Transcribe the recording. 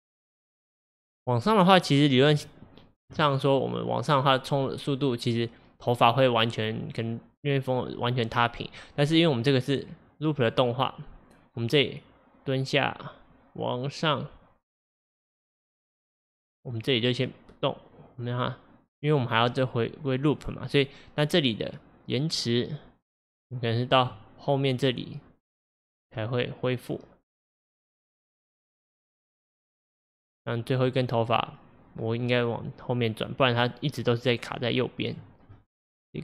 往上的话，其实理论上说，我们往上的话冲的速度，其实头发会完全可能因为风完全塌平，但是因为我们这个是 loop 的动画，我们这里蹲下往上，我们这里就先不动，我们看，因为我们还要再回归 loop 嘛，所以那这里的延迟，可能是到后面这里才会恢复。让最后一根头发，我应该往后面转，不然它一直都是在卡在右边。这